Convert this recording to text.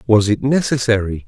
Was it necessary?